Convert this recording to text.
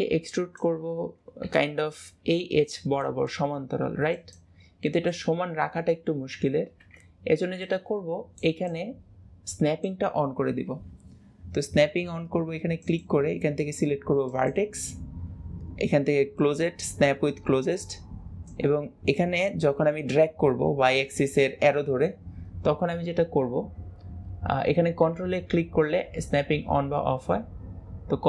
Extrude করব kind of এই age বরাবর সমান্তরাল, রাইট? কিন্তু এটা সমান রাখাটা একটু মুশকিলের। এজন্য যেটা করব, এখানে স্ন্যাপিংটা অন করে দিব। তো স্ন্যাপিং অন করব, এখানে ক্লিক করে এখান থেকে সিলেক্ট করব ভার্টেক্স, এখান থেকে ক্লোজেট, স্ন্যাপ উইথ ক্লোজেস্ট, এবং এখানে যখন আমি ড্র্যাগ করব ওয়াই অ্যাক্সিসের অ্যারো ধরে, তখন আমি যেটা করব, এখানে কন্ট্রোলে ক্লিক করলে স্ন্যাপিং অন বা অফ হয়। তো